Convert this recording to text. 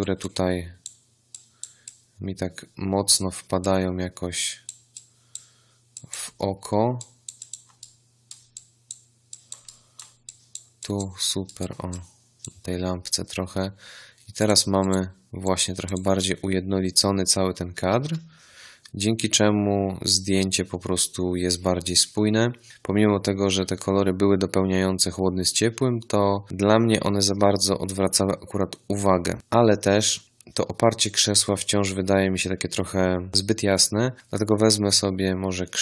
które tutaj mi tak mocno wpadają jakoś w oko. Tu super, o, tej lampce trochę. I teraz mamy właśnie trochę bardziej ujednolicony cały ten kadr, dzięki czemu zdjęcie po prostu jest bardziej spójne. Pomimo tego, że te kolory były dopełniające chłodny z ciepłym, to dla mnie one za bardzo odwracały akurat uwagę. Ale też to oparcie krzesła wciąż wydaje mi się takie trochę zbyt jasne, dlatego wezmę sobie może